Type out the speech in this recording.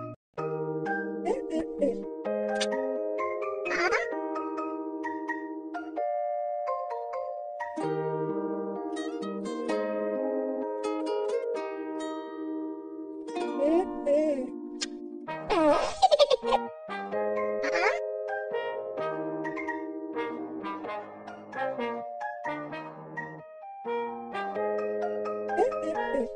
(no speech)